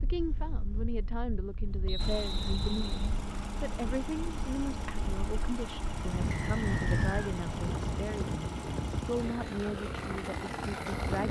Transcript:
The king found, when he had time to look into the affairs of his dominion, that everything was in the most admirable condition. Who had come into the garden of the Hesperian, stole not near the tree that was steeped with